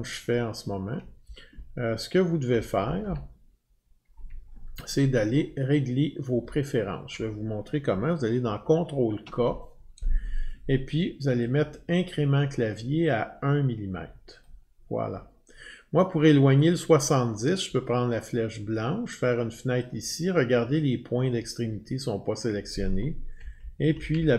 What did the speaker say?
je fais en ce moment. Ce que vous devez faire, c'est d'aller régler vos préférences. Je vais vous montrer comment. Vous allez dans CTRL-K et puis vous allez mettre incrément clavier à 1 mm. Voilà. Moi, pour éloigner le 70, je peux prendre la flèche blanche, faire une fenêtre ici. Regardez, les points d'extrémité ne sont pas sélectionnés. Et puis, la